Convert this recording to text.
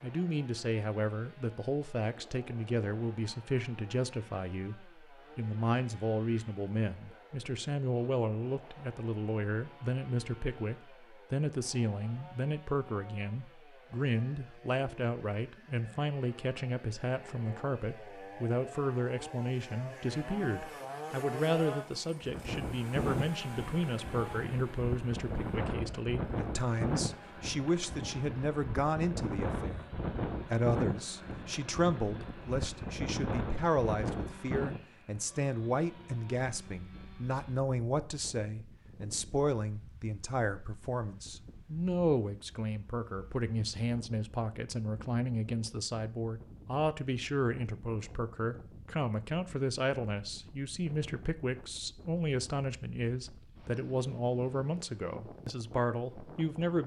I do mean to say, however, that the whole facts taken together will be sufficient to justify you in the minds of all reasonable men. Mr. Samuel Weller looked at the little lawyer, then at Mr. Pickwick, then at the ceiling, then at Perker again, grinned, laughed outright, and finally, catching up his hat from the carpet, without further explanation, disappeared. "I would rather that the subject should be never mentioned between us, Perker," interposed Mr. Pickwick hastily. At times, she wished that she had never gone into the affair. At others, she trembled lest she should be paralyzed with fear and stand white and gasping, not knowing what to say, and spoiling the entire performance. "No," exclaimed Perker, putting his hands in his pockets and reclining against the sideboard. "Ah, to be sure," interposed Perker. "Come, account for this idleness. You see, Mr. Pickwick's only astonishment is that it wasn't all over months ago. Mrs. Bartle, you've never